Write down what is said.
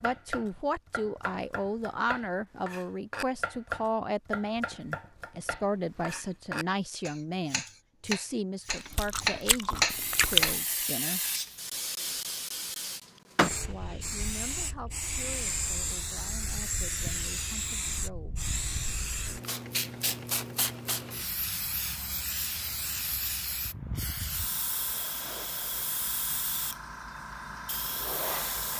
But to what do I owe the honor of a request to call at the mansion, escorted by such a nice young man, to see Mr. Park the agent? Queried Skinner. Why, remember how curiously O'Brien acted when we hunted Job.